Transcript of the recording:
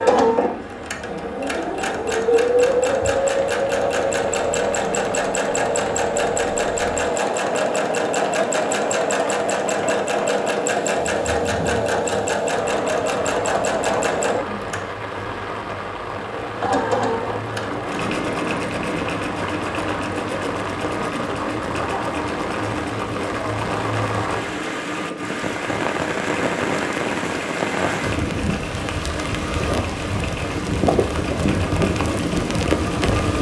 (no speech)